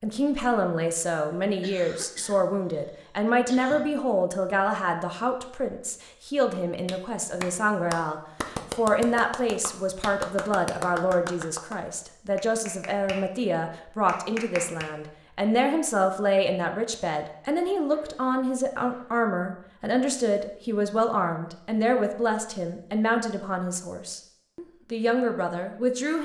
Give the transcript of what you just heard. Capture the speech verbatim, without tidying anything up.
And King Pellam lay so many years sore wounded, and might never behold till Galahad the haut prince healed him in the quest of the Sangreal. For in that place was part of the blood of our Lord Jesus Christ, that Joseph of Arimathea brought into this land, and there himself lay in that rich bed. And then he looked on his armor, and understood he was well armed, and therewith blessed him, and mounted upon his horse. The younger brother withdrew